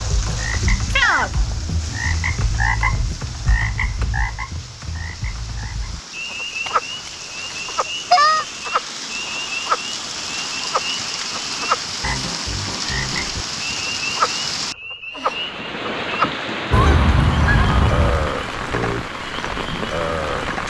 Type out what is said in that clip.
Stop!